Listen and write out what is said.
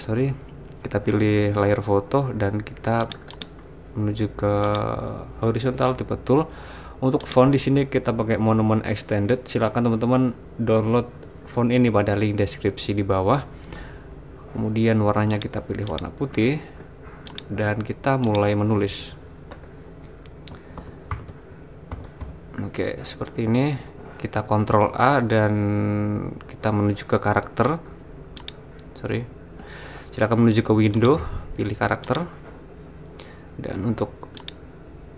sorry, kita pilih layer foto dan kita menuju ke horizontal tipe tool. Untuk font di sini kita pakai Monument Extended. Silakan teman-teman download font ini pada link deskripsi di bawah. Kemudian warnanya kita pilih warna putih dan kita mulai menulis. Oke, seperti ini. Kita Ctrl A dan kita menuju ke karakter. Sorry. Silakan menuju ke window, pilih karakter. Dan untuk